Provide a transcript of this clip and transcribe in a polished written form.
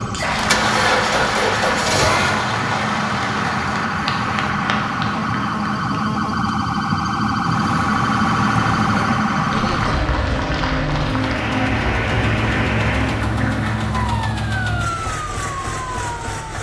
(no speech)